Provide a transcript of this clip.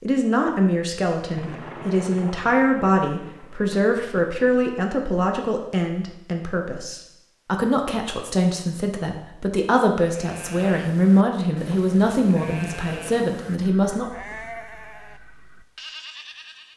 It is not a mere skeleton. It is an entire body, preserved for a purely anthropological end and purpose. I could not catch what Stangerson said to that, but the other burst out swearing and reminded him that he was nothing more than his paid servant, and that he must not...